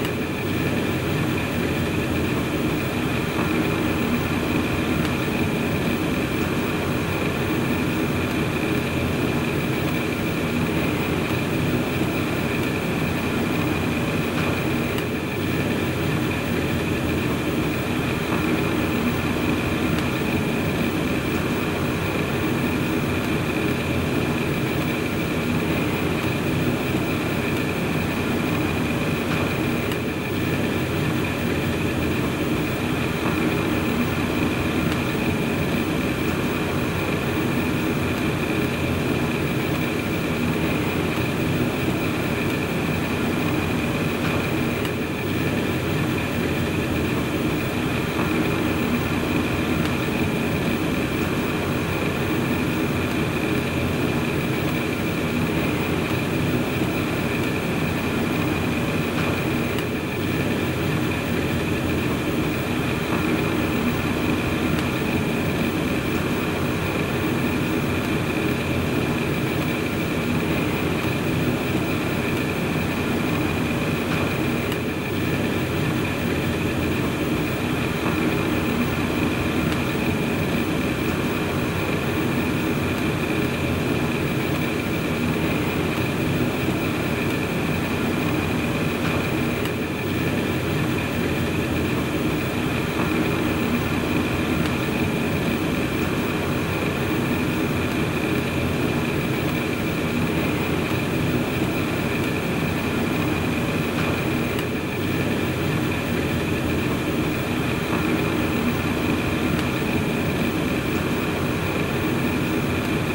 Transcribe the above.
(no speech)